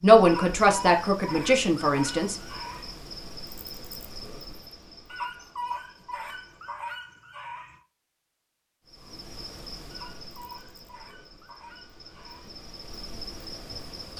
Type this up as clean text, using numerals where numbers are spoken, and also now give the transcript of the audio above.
No one could trust that crooked magician, for instance.